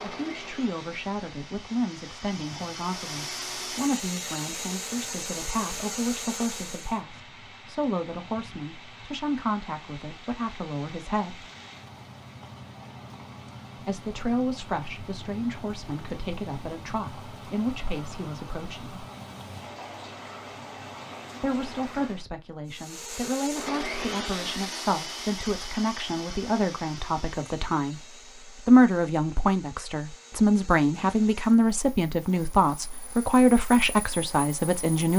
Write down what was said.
A huge tree overshadowed it with limbs extending horizontally. One of these ran transversely to the path over which the horses had passed, so low that a horseman, to shun contact with it, would have to lower his head. As the trail was fresh, the strange horseman could take it up at a trot, in which pace he was approaching. There were still further speculations that related less to the apparition itself than to its connection with the other grand topic of the time, the murder of young Poindexter. Desmond's brain, having become the recipient of new thoughts, required a fresh exercise of its ingenuity.